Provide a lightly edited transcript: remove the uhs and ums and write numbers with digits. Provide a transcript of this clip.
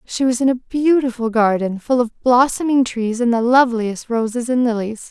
She was in a beautiful garden full of blossoming trees and the loveliest roses and lilies.